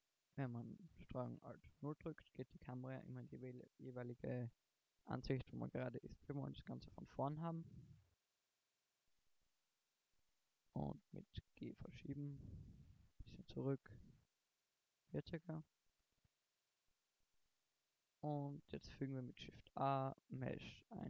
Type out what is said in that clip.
Wenn man Steuerung Alt 0 drückt, geht die Kamera immer in die jeweilige Ansicht, wo man gerade ist. Wir wollen das Ganze von vorn haben. Und mit G verschieben. Bisschen zurück. 40er. Und jetzt fügen wir mit Shift A Mesh ein.